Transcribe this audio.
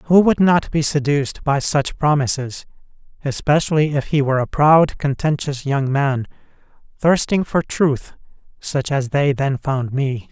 Who would not be seduced by such promises, especially if he were a proud, contentious young man, thirsting for truth, such as they then found me?